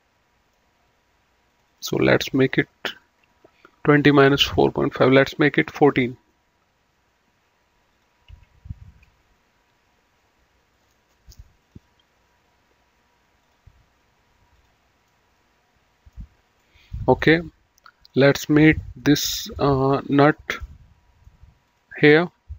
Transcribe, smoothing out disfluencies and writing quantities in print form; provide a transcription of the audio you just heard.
So let's make it 20 minus 4.5. Let's make it 14. Okay, let's meet this nut here.